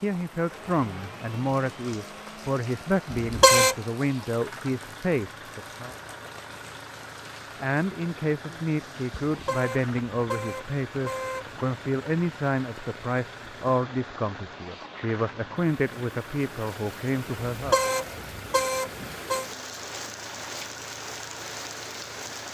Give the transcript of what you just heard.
Here he felt stronger and more at ease, for his back being turned to the window, his face was up. And in case of need, he could, by bending over his papers, conceal any sign of surprise or discomfiture. She was acquainted with the people who came to her house.